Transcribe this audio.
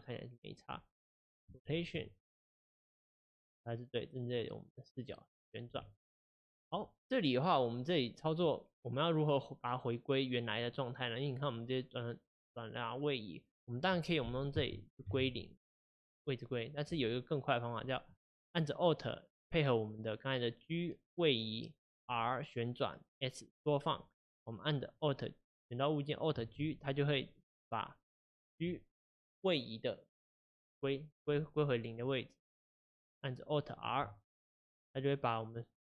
看起来是没差。rotation 还是对，正对我们的视角旋转。好，这里的话，我们这里操作，我们要如何把它回归原来的状态呢？因为你看我们这些转啊位移，我们当然可以，我们用这里归零，位置归，但是有一个更快的方法，叫按着 Alt 配合我们的刚才的 G 位移 ，R 旋转 ，S 缩放，我们按着 Alt 选到物件 Alt G， 它就会把 G 位移的归回0的位置，按着 Alt R， 它就会把我们